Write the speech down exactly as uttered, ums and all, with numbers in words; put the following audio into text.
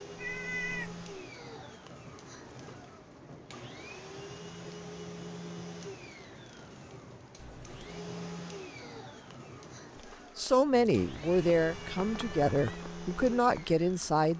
So many were there come together who could not get inside